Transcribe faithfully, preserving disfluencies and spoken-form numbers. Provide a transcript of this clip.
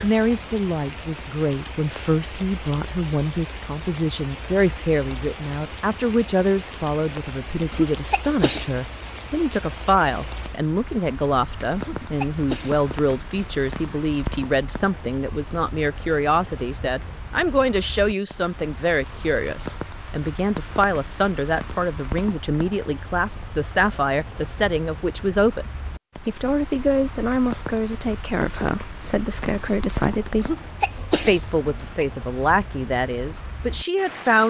Mary's delight was great when first he brought her one of his compositions, very fairly written out, after which others followed with a rapidity that astonished her. Then he took a file, and looking at Galofta, in whose well-drilled features he believed he read something that was not mere curiosity, said, "I'm going to show you something very curious," and began to file asunder that part of the ring which immediately clasped the sapphire, the setting of which was open. "If Dorothy goes, then I must go to take care of her," said the Scarecrow decidedly. Faithful with the faith of a lackey, that is. But she had found